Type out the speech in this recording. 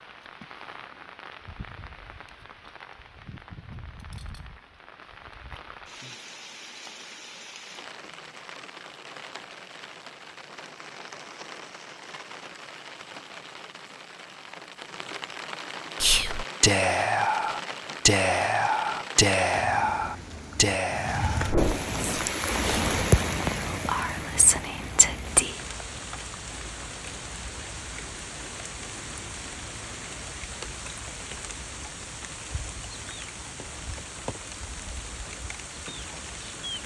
Dare. You are listening to Deep.